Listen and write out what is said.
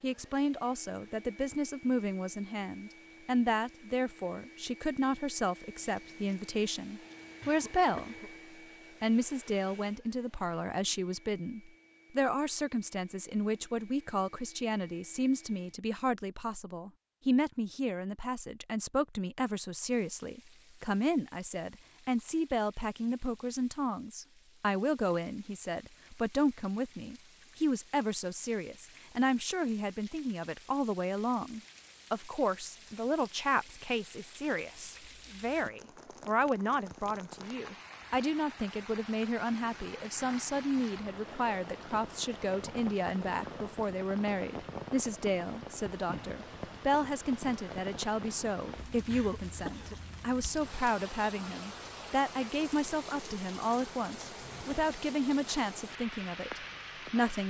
He explained also that the business of moving was in hand, and that, therefore, she could not herself accept the invitation. "Where's Bell?" And Mrs. Dale went into the parlour as she was bidden. "There are circumstances in which what we call Christianity seems to me to be hardly possible. He met me here in the passage, and spoke to me ever so seriously. 'Come in,' I said, 'and see Bell packing the pokers and tongs.' 'I will go in,' he said, 'but don't come with me.' He was ever so serious, and I'm sure he had been thinking of it all the way along." "Of course, the little chap's case is serious. Very. Or I would not have brought him to you." "I do not think it would have made her unhappy if some sudden need had required that Crofts should go to India and back before they were married." "Mrs. Dale," said the doctor, "Bell has consented that it shall be so, if you will consent. I was so proud of having him, that I gave myself up to him all at once, without giving him a chance of thinking of it. Nothing